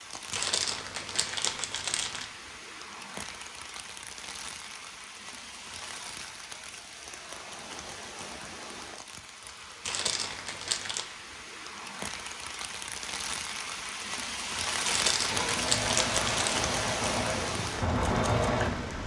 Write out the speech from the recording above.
(no speech)